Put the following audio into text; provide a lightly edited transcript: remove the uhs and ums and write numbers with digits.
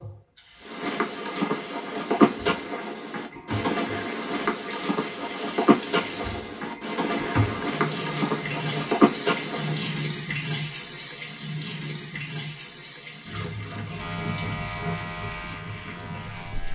(no speech)